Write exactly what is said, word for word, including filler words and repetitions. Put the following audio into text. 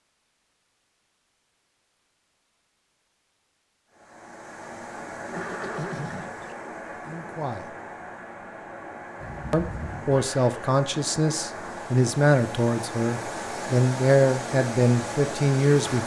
Quiet or self-consciousness in his manner towards her than there had been fifteen years before.